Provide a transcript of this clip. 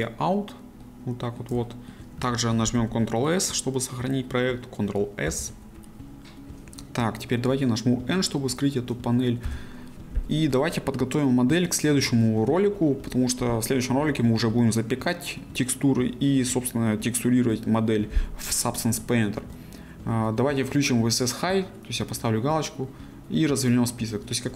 Out. Вот так вот. Также нажмем Ctrl-S, чтобы сохранить проект. Ctrl-S. Так, теперь давайте нажму N, чтобы скрыть эту панель. И давайте подготовим модель к следующему ролику, потому что в следующем ролике мы уже будем запекать текстуры и, собственно, текстурировать модель в Substance Painter. Давайте включим VSS High, то есть я поставлю галочку и развернем список. То есть, как